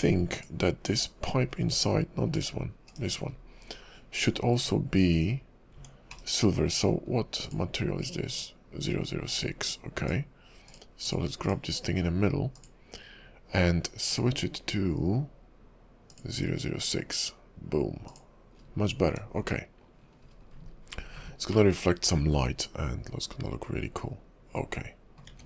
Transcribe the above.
think that this pipe inside, not this one, should also be silver. So what material is this? 006. Okay, so let's grab this thing in the middle and switch it to 006. Boom, much better. Okay, it's gonna reflect some light and it's gonna look really cool. Okay.